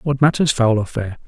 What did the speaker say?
What matters, foul or fair?